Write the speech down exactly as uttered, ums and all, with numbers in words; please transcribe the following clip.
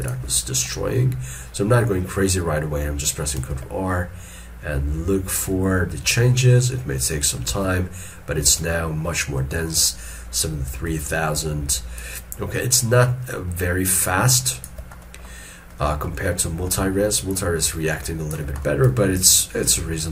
That's destroying. So I'm not going crazy right away. I'm just pressing Control R and look for the changes. It may take some time, but it's now much more dense. seventy-three thousand. Okay, it's not uh, very fast uh, compared to multi-res. Multi-res reacting a little bit better, but it's it's a reasonable.